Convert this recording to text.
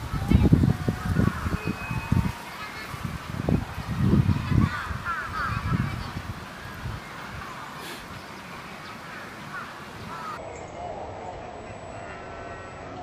(no speech)